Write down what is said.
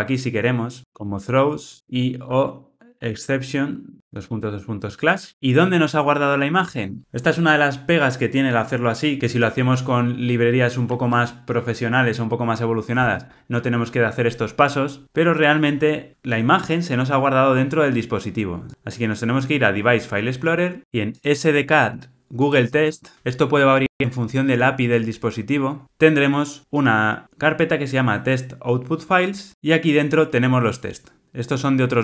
Aquí si queremos, como throws y o exception, class. ¿Y dónde nos ha guardado la imagen? Esta es una de las pegas que tiene el hacerlo así, que si lo hacemos con librerías un poco más profesionales o un poco más evolucionadas, no tenemos que hacer estos pasos, pero realmente la imagen se nos ha guardado dentro del dispositivo. Así que nos tenemos que ir a Device File Explorer y en SDK Google Test, esto puede variar en función del API del dispositivo, tendremos una carpeta que se llama Test Output Files y aquí dentro tenemos los tests. Estos son de otros